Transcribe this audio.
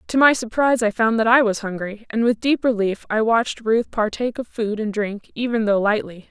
To my surprise, I found that I was hungry, and with deep relief, I watched Ruth partake of food and drink, even though lightly.